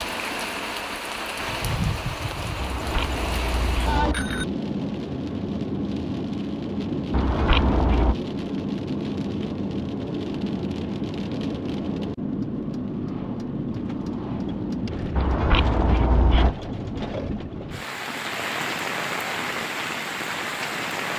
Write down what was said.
(no speech)